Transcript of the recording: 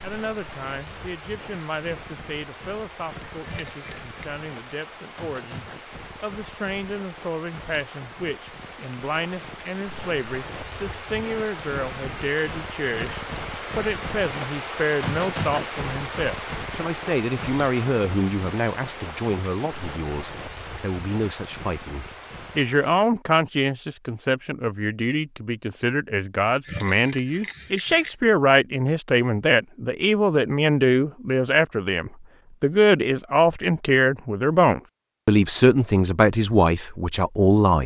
At another time, the Egyptian might have conceived a philosophical interest in sounding the depths and origins of the strange and absorbing passion which, in blindness and in slavery, this singular girl had dared to cherish, but at present he spared no thought from himself. Shall I say that if you marry her whom you have now asked to join her lot with yours, there will be no such fighting? Is your own conscientious conception of your duty to be considered as God's command to you? Is Shakespeare right in his statement that the evil that men do lives after them? The good is oft interred with their bones. Believes certain things about his wife which are all lies.